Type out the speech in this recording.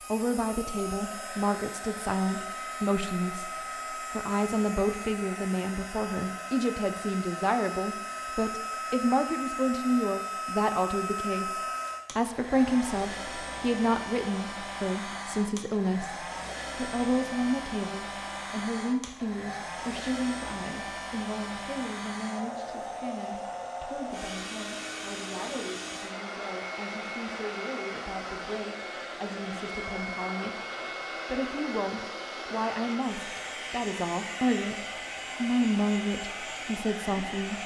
Over by the table, Margaret stood silent, motionless, her eyes on the bowed figure of the man before her. Egypt had seemed desirable, but if Margaret was going to New York, that altered the case. As for Frank himself, he had not written her since his illness. Her elbows were on the table, and her linked fingers were shading her eyes, and while her fingers the man reached his hand toward the bent head, I would rather reach the hand as you seem so worried about the break, as you insist upon calling it. But if you won't, why I must, that is all. Margaret, my Margaret, he said softly.